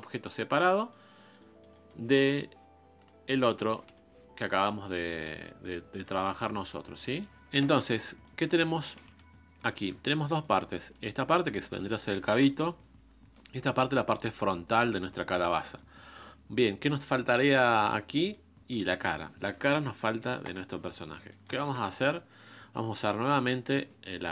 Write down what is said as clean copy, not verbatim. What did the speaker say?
objeto separado de el otro que acabamos de trabajar nosotros, ¿sí? Entonces, ¿qué tenemos aquí? Tenemos dos partes. Esta parte que vendría a ser el cabito. Esta parte, la parte frontal de nuestra calabaza. Bien, ¿qué nos faltaría aquí? Y la cara. La cara nos falta de nuestro personaje. ¿Qué vamos a hacer? Vamos a usar nuevamente